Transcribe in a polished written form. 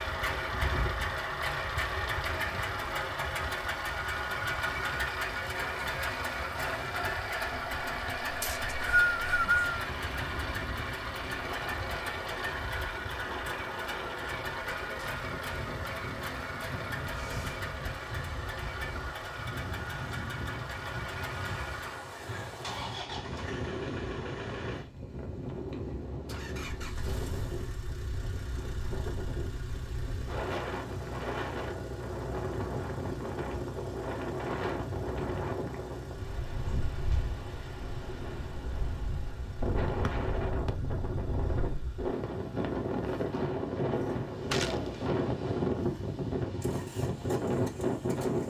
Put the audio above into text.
(no speech)